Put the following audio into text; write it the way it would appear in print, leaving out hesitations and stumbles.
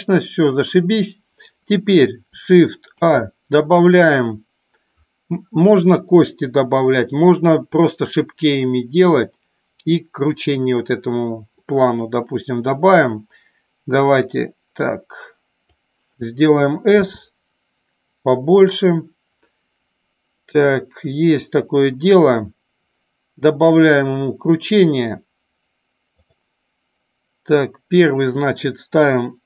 все зашибись. Теперь Shift-A добавляем. Можно кости добавлять, можно просто шипкеями делать и кручение вот этому плану, допустим, добавим. Давайте так, сделаем S побольше. Так, есть такое дело. Добавляем ему кручение. Так, первый, значит, ставим